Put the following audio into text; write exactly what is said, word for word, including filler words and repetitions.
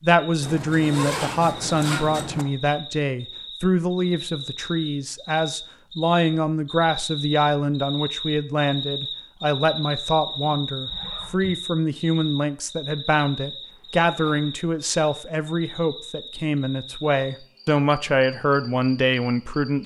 That was the dream that the hot sun brought to me that day, through the leaves of the trees, as, lying on the grass of the island on which we had landed, I let my thought wander, free from the human links that had bound it, gathering to itself every hope that came in its way. So much I had heard one day when prudent